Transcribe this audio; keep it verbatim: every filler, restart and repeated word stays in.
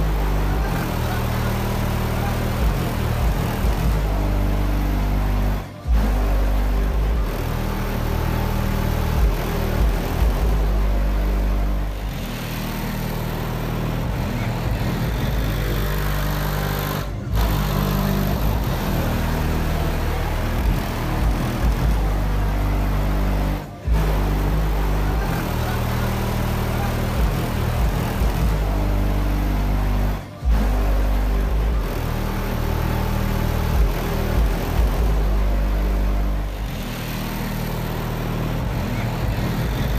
(no speech)